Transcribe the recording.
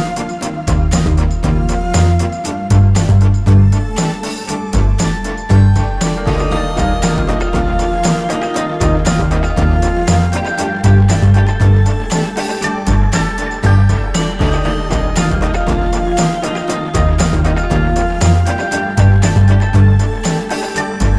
(no speech)